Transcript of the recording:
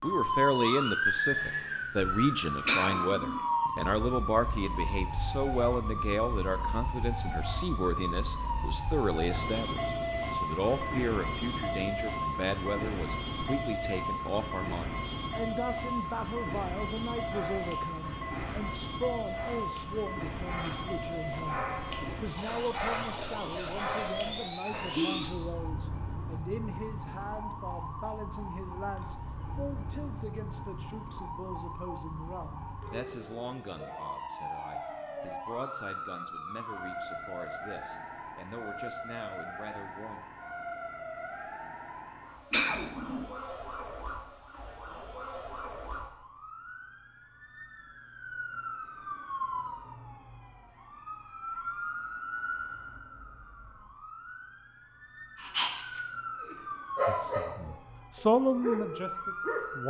We were fairly in the Pacific, the region of fine weather, and our little barkie had behaved so well in the gale that our confidence in her seaworthiness was thoroughly established, so that all fear of future danger from bad weather was completely taken off our minds. And thus in battle vile the night was overcome, and spawn all swarmed upon his glittering helm. 'Twas now upon the saddle once again the knight of Mantua rose, and in his hand, while balancing his lance, full tilt against the troops of bulls opposing run. That's his long gun, Bob, said I. His broadside guns would never reach so far as this, and though we're just now in rather warm. Solemn, majestic.